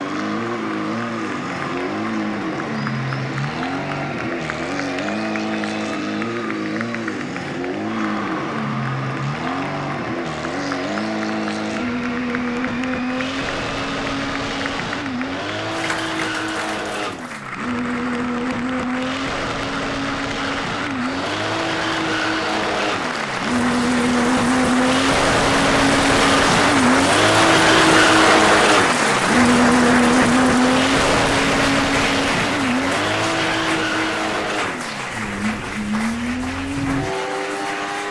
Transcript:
(no speech)